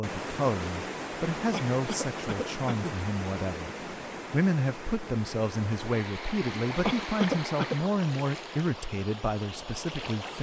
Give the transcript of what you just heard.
of the coloring, but it has no sexual charm for him whatever. Women have put themselves in his way repeatedly, but he finds himself more and more irritated by their specifically